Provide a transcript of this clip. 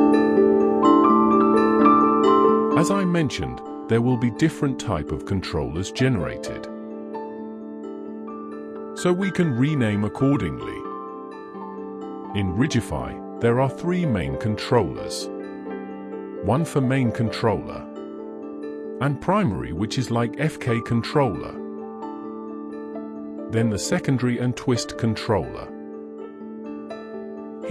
As I mentioned, there will be different type of controllers generated, so we can rename accordingly. In Ridgify, there are 3 main controllers. One for main controller, and primary, which is like FK controller. Then the secondary and twist controller.